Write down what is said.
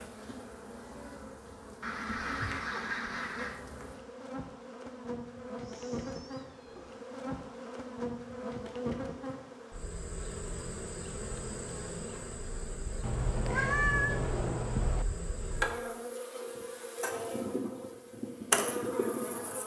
(no speech)